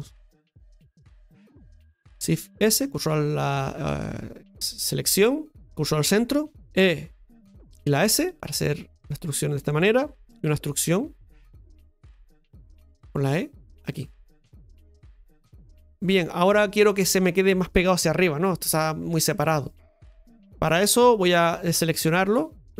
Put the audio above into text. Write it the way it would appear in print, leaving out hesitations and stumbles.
Shift S, cursor a la selección, cursor al centro, E y la S para hacer una instrucción de esta manera y una instrucción con la E aquí. Bien, ahora quiero que se me quede más pegado hacia arriba, ¿no? Esto está muy separado. Para eso voy a seleccionarlo,